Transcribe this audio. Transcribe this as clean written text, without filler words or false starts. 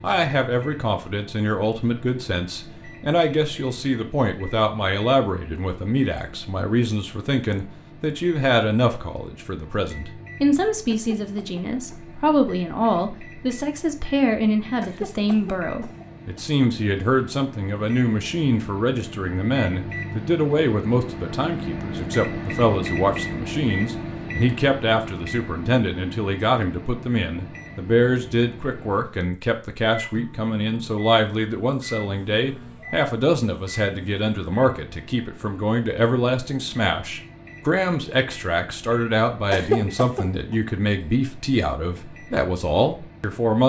I have every confidence in your ultimate good sense, and I guess you'll see the point without my elaborating with a meat axe my reasons for thinking that you've had enough college for the present. In some species of the genus, probably in all, the sexes pair and inhabit the same burrow. It seems he had heard something of a new machine for registering the men that did away with most of the timekeepers except the fellows who watched the machines, and he kept after the superintendent until he got him to put them in. The bears did quick work and kept the cash wheat coming in so lively that one settling day, half a dozen of us had to get under the market to keep it from going to everlasting smash. Graham's extract started out by being something that you could make beef tea out of. That was all. 4 months